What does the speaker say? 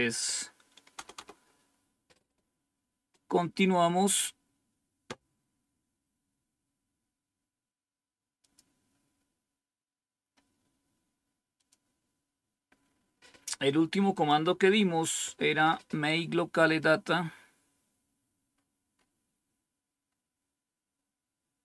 continuamos. El último comando que dimos era make locale data